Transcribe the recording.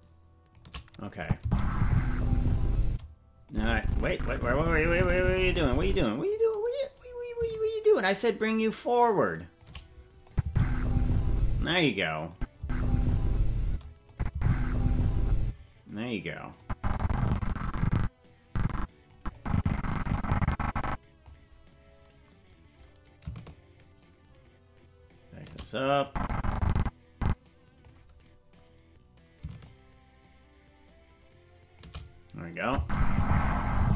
Okay. Alright, wait, what are you doing? What are you doing? What are you doing? I said bring you forward. There you go. There you go. Back this up. There we go.